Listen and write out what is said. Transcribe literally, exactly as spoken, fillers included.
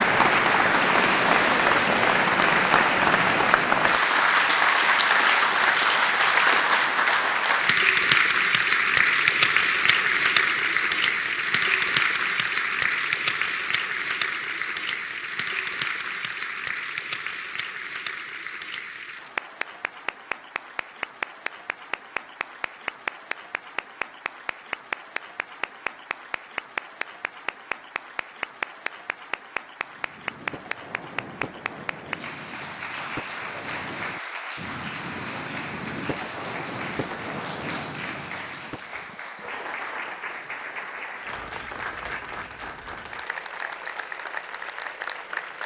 (no speech)